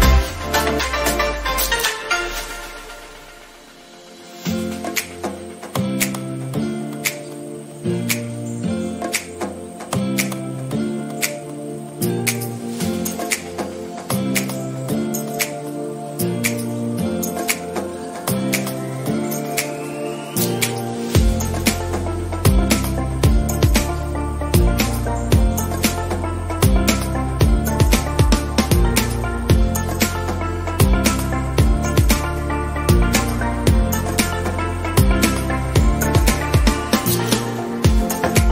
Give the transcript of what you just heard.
(no speech)